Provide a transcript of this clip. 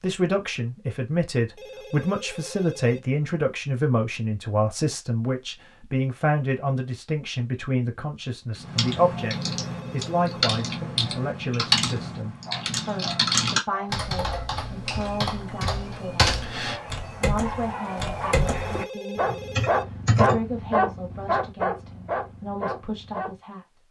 This reduction, if admitted, would much facilitate the introduction of emotion into our system, which, being founded on the distinction between the consciousness and the object, is likewise an intellectualist system. The fine coat and curls and downy good. On his way home, a sprig of hazel brushed against him and almost pushed off his hat.